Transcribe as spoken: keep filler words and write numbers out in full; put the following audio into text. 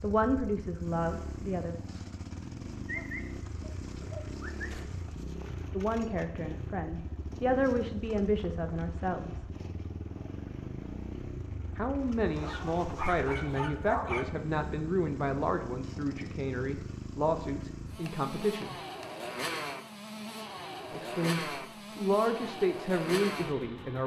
The one produces love, the other... The one character and a friend, the other we should be ambitious of in ourselves. How many small proprietors and manufacturers have not been ruined by large ones through chicanery, lawsuits, and competition? Explain. Large estates have ruined Italy and are